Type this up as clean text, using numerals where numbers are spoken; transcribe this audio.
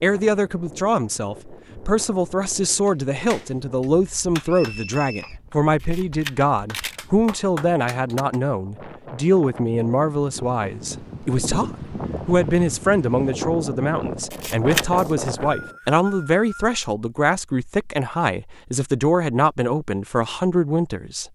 Ere the other could withdraw himself, Percival thrust his sword to the hilt into the loathsome throat of the dragon. For my pity did God, whom till then I had not known, deal with me in marvelous wise. It was Todd, who had been his friend among the trolls of the mountains, and with Todd was his wife. And on the very threshold the grass grew thick and high, as if the door had not been opened for 100 winters.